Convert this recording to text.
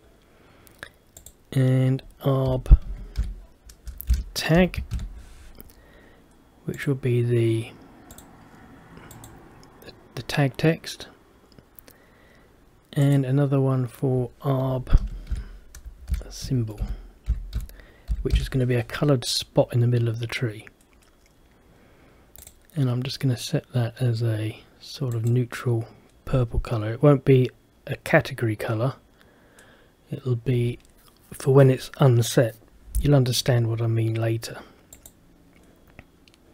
and arb tag, which will be the tag text, and another one for arb symbol, which is going to be a coloured spot in the middle of the tree. And I'm just going to set that as a sort of neutral purple colour. It won't be a category colour, it'll be for when it's unset. You'll understand what I mean later.